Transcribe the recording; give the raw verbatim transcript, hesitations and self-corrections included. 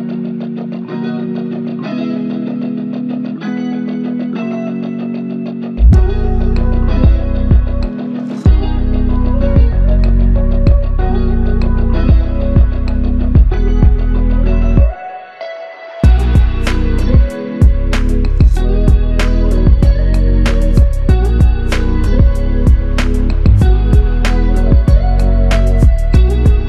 (no speech)